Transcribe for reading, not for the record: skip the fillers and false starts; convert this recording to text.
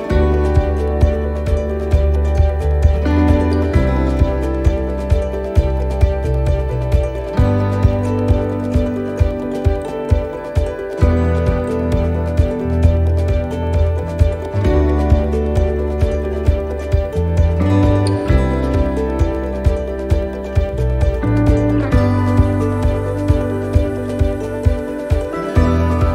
(no speech)